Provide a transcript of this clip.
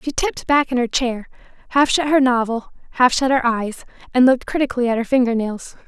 She tipped back in her chair, half shut her novel, half shut her eyes, and looked critically at her fingernails.